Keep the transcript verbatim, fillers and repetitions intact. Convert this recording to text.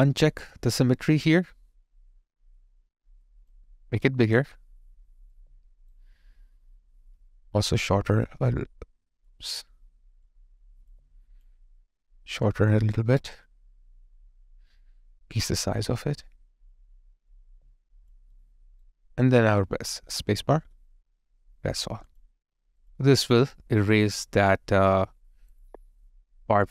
uncheck the symmetry here. Make it bigger. Also shorter, uh, shorter a little bit. Increase the size of it. And then our press spacebar. That's all. This will erase that uh, part